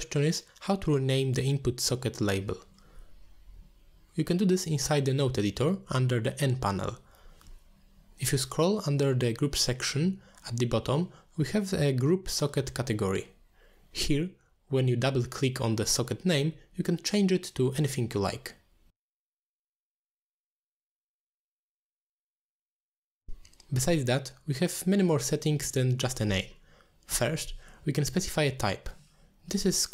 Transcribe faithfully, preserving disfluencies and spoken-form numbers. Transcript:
question is how to rename the input socket label. You can do this inside the node editor under the N panel. If you scroll under the group section at the bottom, we have a group socket category. Here, when you double click on the socket name, you can change it to anything you like. Besides that, we have many more settings than just a name. First, we can specify a type. This is